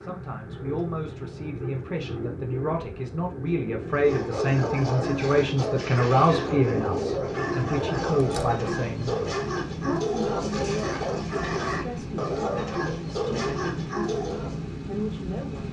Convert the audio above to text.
Sometimes we almost receive the impression that the neurotic is not really afraid of the same things and situations that can arouse fear in us, and which he calls by the same name.